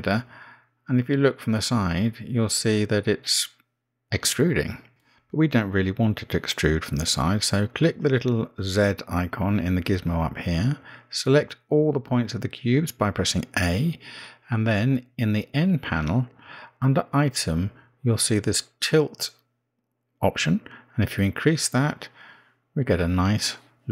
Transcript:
and if you look from the side, you'll see that it's extruding. But we don't really want it to extrude from the side, so click the little Z icon in the gizmo up here, select all the points of the cubes by pressing A, and then in the end panel, under Item, you'll see this tilt option, and if you increase that, we get a nice